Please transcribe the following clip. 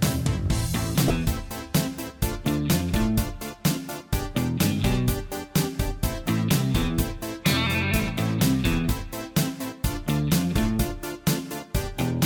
(no speech)